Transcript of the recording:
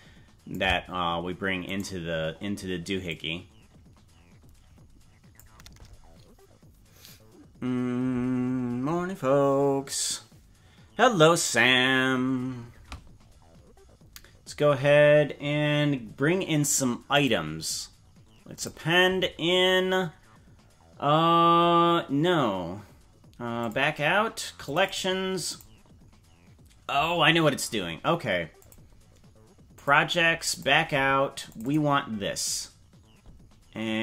that we bring into the doohickey. Morning, folks. Hello, Sam. Let's go ahead and bring in some items. Let's append in... no. Back out. Collections. Oh, I know what it's doing. Okay. Projects, back out. We want this. And...